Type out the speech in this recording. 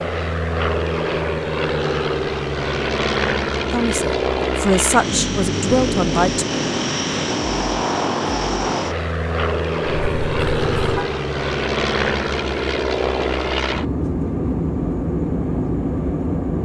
For as such was it dwelt on by